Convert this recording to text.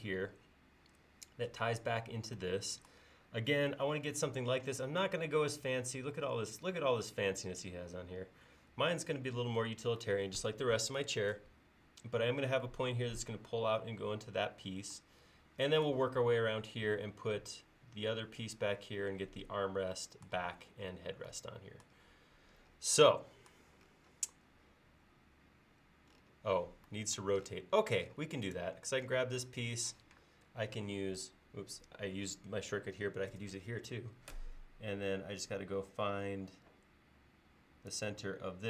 here that ties back into this. Again, I want to get something like this. I'm not going to go as fancy. Look at all this fanciness he has on here. Mine's going to be a little more utilitarian, just like the rest of my chair. But I am going to have a point here that's going to pull out and go into that piece. And then we'll work our way around here and put the other piece back here and get the armrest, back, and headrest on here. So, oh, needs to rotate. Okay, we can do that because I can grab this piece. I can use, oops, I used my shortcut here, but I could use it here too. And then I just got to go find the center of this.